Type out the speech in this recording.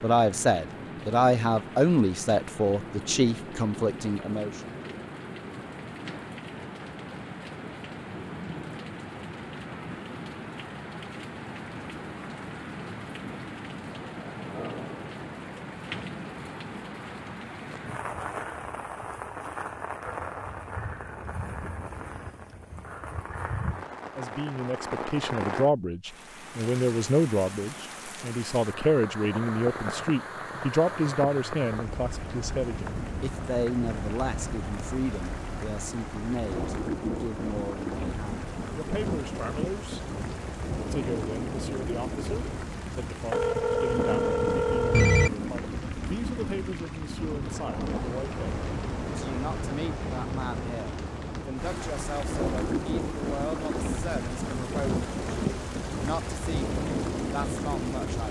But I have said that I have only set forth the chief conflicting emotion. As being in expectation of a drawbridge, and when there was no drawbridge, and he saw the carriage waiting in the open street, he dropped his daughter's hand and clasped his head again. If they nevertheless give him freedom, they are simply knaves who give more than they have. Your papers, travellers. Take it away, monsieur the officer, said the father, getting down and taking the apartment. These are the papers of monsieur inside, the white bed. It's you not to meet that man here. Conduct yourself so that neither the world nor the servants can reproach you. Not to see him, that's not much I